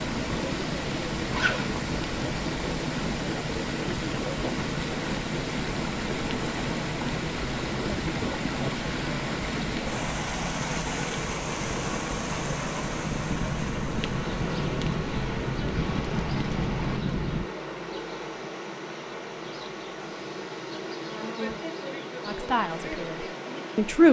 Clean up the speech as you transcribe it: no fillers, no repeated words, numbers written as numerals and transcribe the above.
Styles appeared. True.